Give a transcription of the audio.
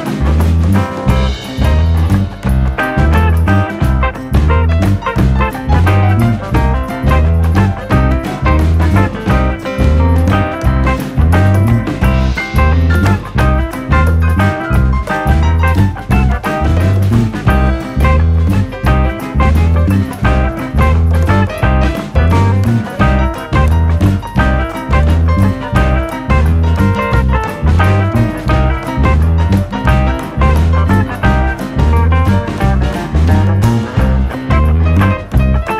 (no speech)